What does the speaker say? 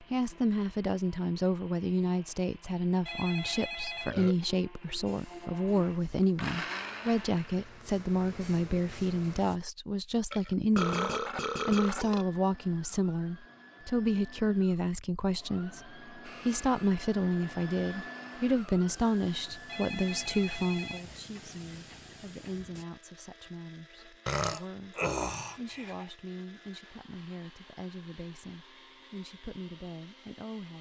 He asked them 6 times over whether the United States had enough armed ships for any shape or sort of war with anyone. Red Jacket said the mark of my bare feet in the dust was just like an Indian's, and my style of walking was similar. Toby had cured me of asking questions. He stopped my fiddling if I did. You'd have been astonished what those 2 fine old chiefs knew of the ins and outs of such matters. They were. And she washed me, and she cut my hair to the edge of the basin, and she put me to bed, and oh, how